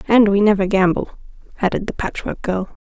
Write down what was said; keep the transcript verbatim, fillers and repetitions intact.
And we never gamble, added the Patchwork Girl.